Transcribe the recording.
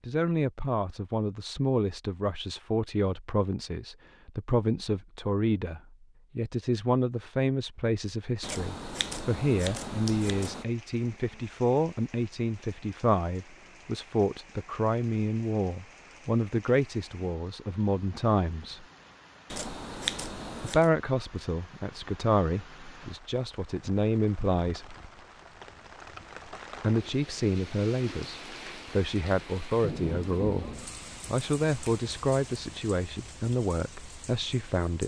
It is only a part of one of the smallest of Russia's 40-odd provinces, the province of Taurida. Yet it is one of the famous places of history, for here, in the years 1854 and 1855, was fought the Crimean War, one of the greatest wars of modern times. The barrack hospital at Scutari is just what its name implies, and the chief scene of her labours, though she had authority over all. I shall therefore describe the situation and the work as she found it.